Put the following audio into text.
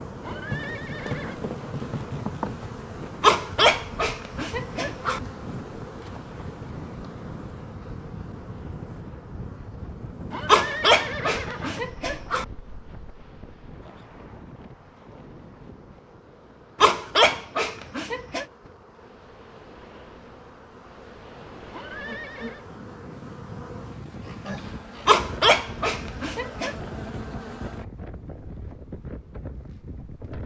(no speech)